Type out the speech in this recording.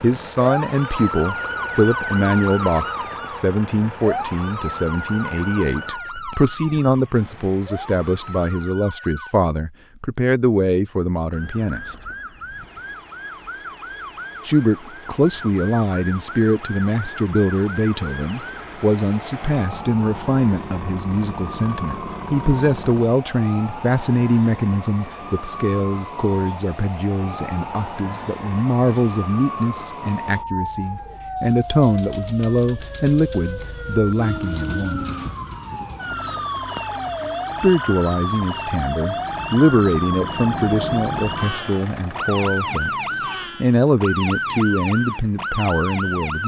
his son and pupil, Philipp Emanuel Bach, 1714 to 1788, proceeding on the principles established by his illustrious father, prepared the way for the modern pianist. Schubert, closely allied in spirit to the master builder Beethoven, was unsurpassed in the refinement of his musical sentiment. He possessed a well-trained, fascinating mechanism with scales, chords, arpeggios, and octaves that were marvels of neatness and accuracy, and a tone that was mellow and liquid, though lacking in warmth. Spiritualizing its timbre, liberating it from traditional orchestral and choral hits, and elevating it to an independent power in the world of